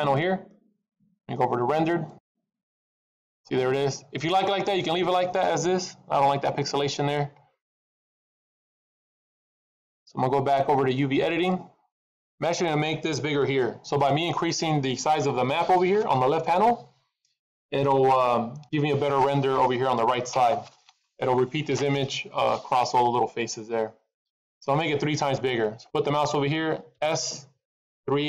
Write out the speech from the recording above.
panel here. You go over to rendered. See, there it is. If you like it like that, you can leave it like that as is. I don't like that pixelation there. So I'm going to go back over to UV editing. I'm actually going to make this bigger here. So by me increasing the size of the map over here on the left panel, it'll give me a better render over here on the right side. It'll repeat this image across all the little faces there. So I'll make it 3 times bigger. So put the mouse over here, S3